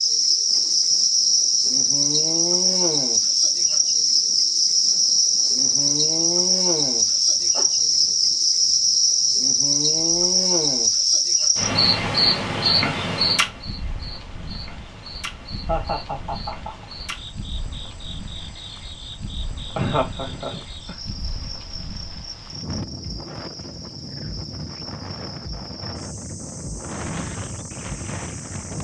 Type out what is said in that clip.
(no speech)